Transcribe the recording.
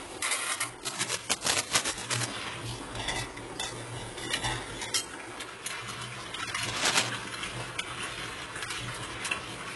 (no speech)